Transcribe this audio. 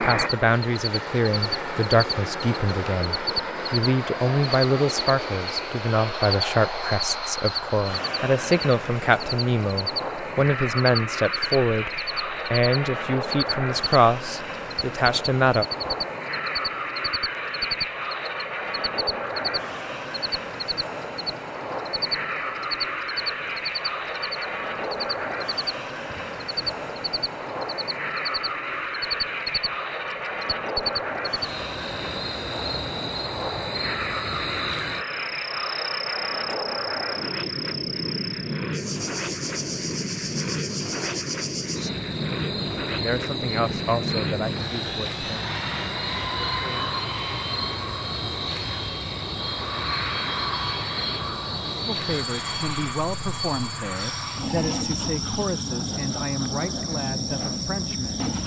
Past the boundaries of the clearing, the darkness deepened again, relieved only by little sparkles given off by the sharp crests of coral. At a signal from Captain Nemo, one of his men stepped forward, and, a few feet from his cross, detached a mattock. There's something else also that I can do towards them. Favors can be well performed there, that is to say choruses, and I am right glad that the Frenchmen